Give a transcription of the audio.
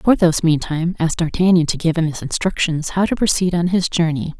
Porthos, meantime, asked D'Artagnan to give him his instructions how to proceed on his journey.